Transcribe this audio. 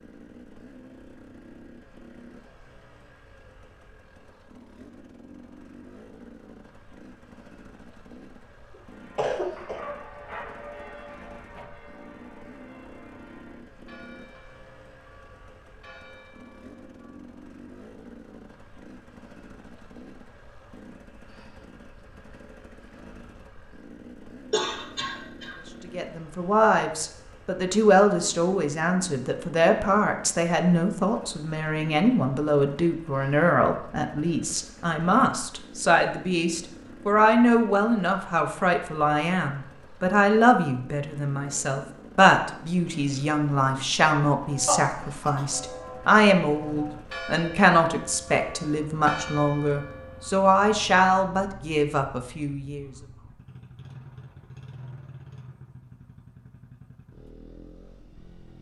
Get them for wives, but the two eldest always answered that for their parts they had no thoughts of marrying anyone below a duke or an earl. At least I must, sighed the beast, for I know well enough how frightful I am. But I love you better than myself. But beauty's young life shall not be sacrificed. I am old, and cannot expect to live much longer, so I shall but give up a few years of